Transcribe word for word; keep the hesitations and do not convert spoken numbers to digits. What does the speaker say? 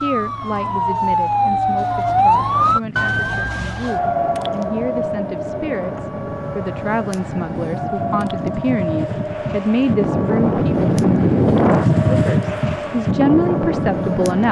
Here, light was admitted, and smoke discharged through an aperture in the roof, and here the scent of spirits, for the traveling smugglers who haunted the Pyrenees had made this rude people flickers, was generally perceptible enough